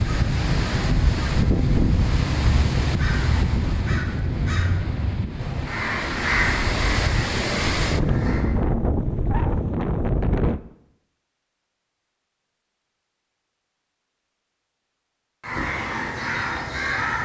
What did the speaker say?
(no speech)